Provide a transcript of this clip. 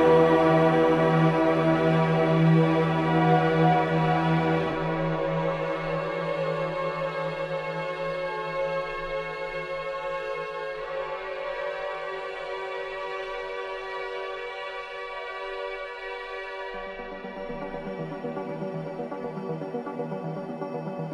(no speech)